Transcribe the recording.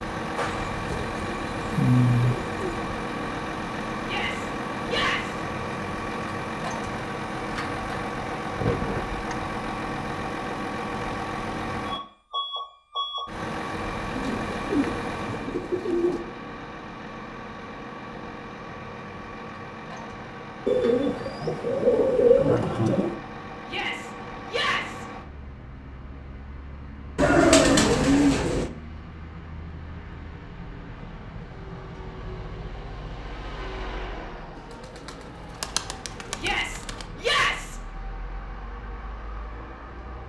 (no speech)